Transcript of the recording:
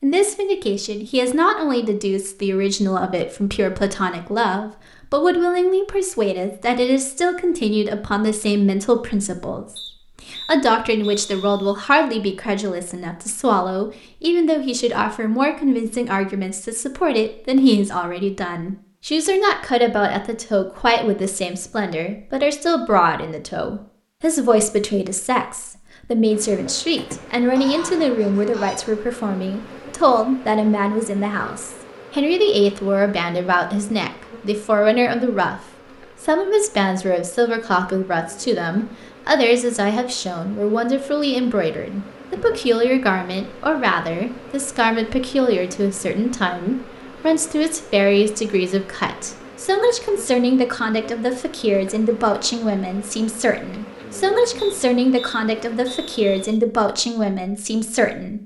In this vindication, he has not only deduced the original of it from pure Platonic love, but would willingly persuade us that it is still continued upon the same mental principles, a doctrine which the world will hardly be credulous enough to swallow, even though he should offer more convincing arguments to support it than he has already done. Shoes are not cut about at the toe quite with the same splendor, but are still broad in the toe. His voice betrayed his sex. The maidservant shrieked, and running into the room where the rites were performing, told that a man was in the house. Henry VIII wore a band about his neck, the forerunner of the ruff. Some of his bands were of silver cloth with ruffs to them, others, as I have shown, were wonderfully embroidered. The peculiar garment, or rather, this garment peculiar to a certain time, runs through its various degrees of cut. So much concerning the conduct of the fakirs in debauching women seems certain.